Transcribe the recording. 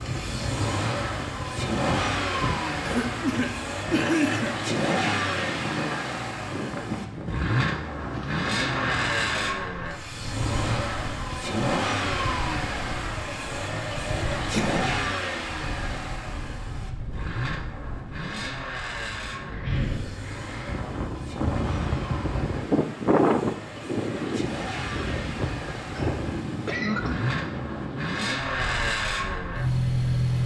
(no speech)